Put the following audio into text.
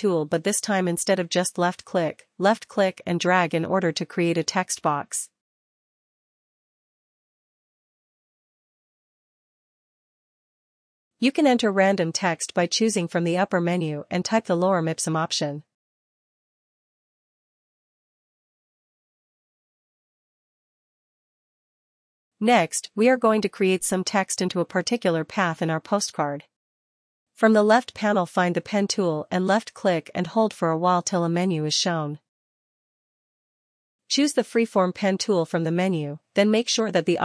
tool, but this time instead of just left click and drag in order to create a text box. You can enter random text by choosing from the upper menu and type the lorem ipsum option. Next, we are going to create some text into a particular path in our postcard. From the left panel, find the pen tool and left click and hold for a while till a menu is shown. Choose the freeform pen tool from the menu, then make sure that the